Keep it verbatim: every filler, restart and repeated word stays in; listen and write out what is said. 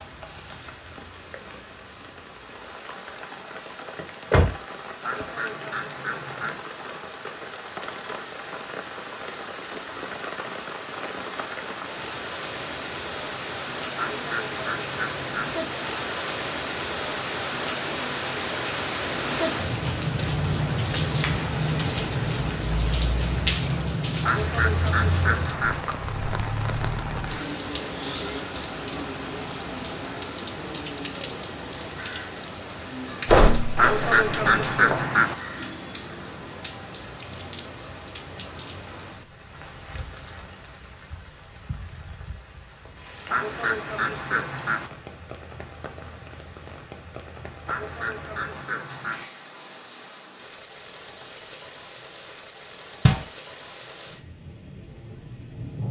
(no speech)